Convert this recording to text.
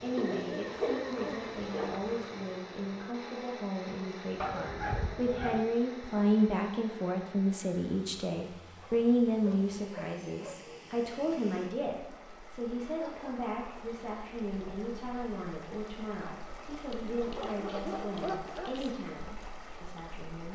Anyway, it's so crazy to have always lived in a comfortable home in a great car, with Henry flying back and forth from the city each day, bringing them new surprises. I told him I did. So he said to come back this afternoon anytime I wanted, or tomorrow. He said he didn't care just when, anytime this afternoon.